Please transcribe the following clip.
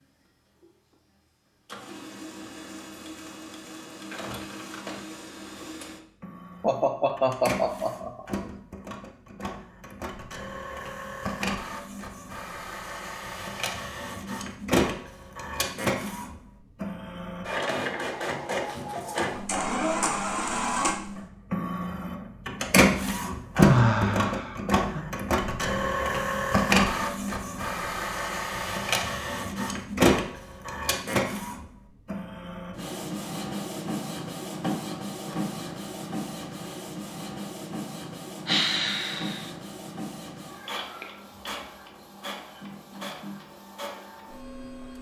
(no speech)